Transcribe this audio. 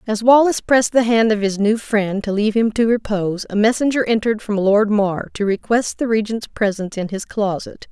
As Wallace pressed the hand of his new friend to leave him to repose, a messenger entered from Lord Mar to request the regent's presence in his closet.